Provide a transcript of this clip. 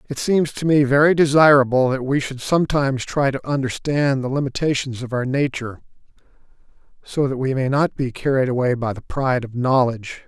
It seems to me very desirable that we should sometimes try to understand the limitations of our nature, so that we may not be carried away by the pride of knowledge